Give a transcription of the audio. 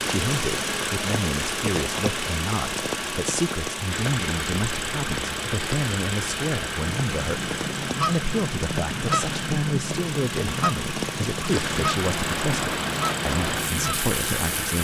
She hinted, with many a mysterious look and nod, that secrets contained in the domestic cabinets of the family in the square were known to her, and appealed to the fact that such families still lived in harmony as a proof that she was to be trusted, and not in support of her unforeseen